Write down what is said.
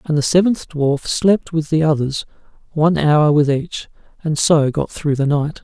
And the 7th dwarf slept with the others, 1 hour with each, and so got through the night.